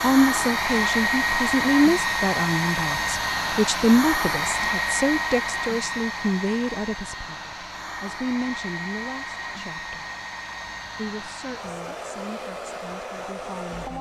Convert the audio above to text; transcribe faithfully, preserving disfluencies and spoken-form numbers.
On this occasion he presently missed that iron box, which the Methodist had so dexterously conveyed out of his pocket, as we mentioned in the last chapter. We will certainly not say an accident had befallen him.